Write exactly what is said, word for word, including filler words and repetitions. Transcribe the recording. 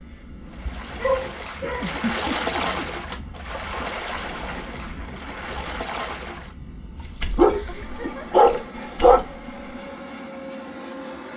(no speech)